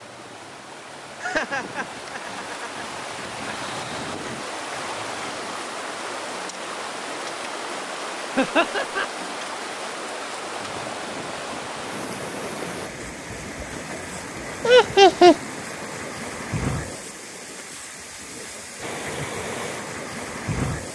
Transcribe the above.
(no speech)